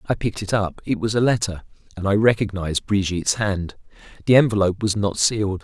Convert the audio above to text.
I picked it up. It was a letter, and I recognized Brigitte's hand. The envelope was not sealed.